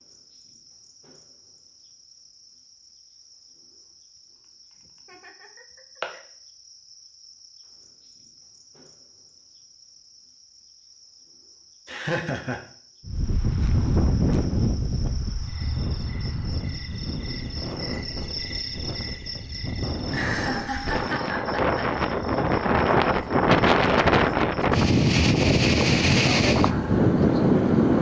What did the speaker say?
(no speech)